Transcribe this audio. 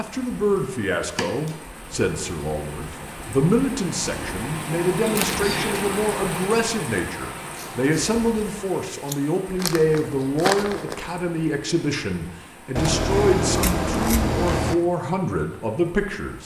After the bird fiasco, said Sir Lulworth, the militant section made a demonstration of a more aggressive nature. They assembled in force on the opening day of the Royal Academy exhibition and destroyed some 300 or 400 of the pictures.